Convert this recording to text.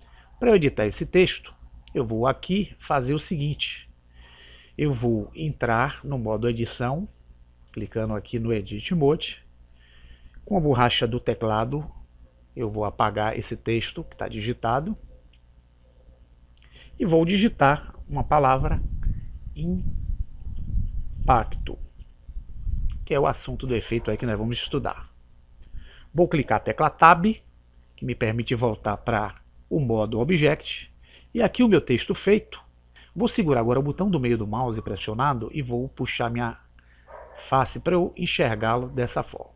Para eu editar esse texto, eu vou aqui fazer o seguinte. Eu vou entrar no modo edição, clicando aqui no Edit Mode. Com a borracha do teclado, eu vou apagar esse texto que está digitado. E vou digitar uma palavra impacto, que é o assunto do efeito aí que nós vamos estudar. Vou clicar a tecla Tab, que me permite voltar para o modo Object. E aqui o meu texto feito. Vou segurar agora o botão do meio do mouse pressionado e vou puxar minha face para eu enxergá-lo dessa forma.